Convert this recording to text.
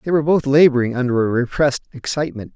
They were both laboring under a repressed excitement.